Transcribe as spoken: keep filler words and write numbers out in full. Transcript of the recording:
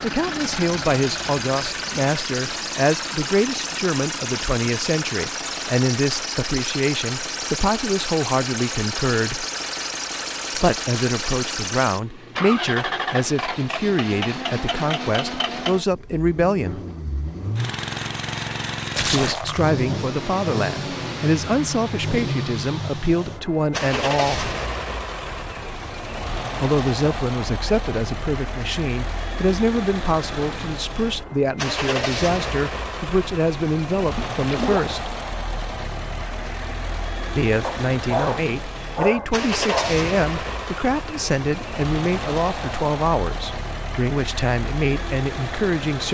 The Count was hailed by his august master as the greatest German of the twentieth century, and in this appreciation the populace wholeheartedly concurred. But as it approached the ground, nature, as if infuriated at the conquest, rose up in rebellion. He was striving for the fatherland, and his unselfish patriotism appealed to one and all. Although the Zeppelin was accepted as a perfect machine, it has never been possible to disperse the atmosphere of disaster with which it has been enveloped from the first. Day of nineteen oh eight, at eight twenty-six a m, the craft ascended and remained aloft for twelve hours, during which time it made an encouraging